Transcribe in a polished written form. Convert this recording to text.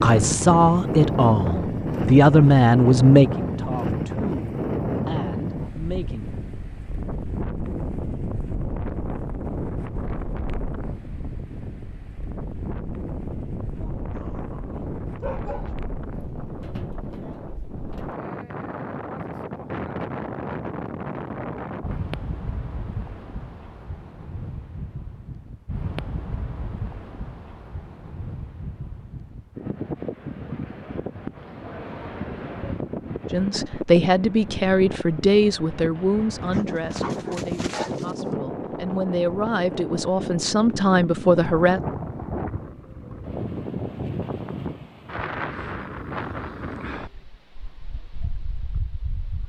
I saw it all. The other man was making Tom too, and making him. They had to be carried for days with their wounds undressed before they reached the hospital, and when they arrived, it was often some time before the harassment.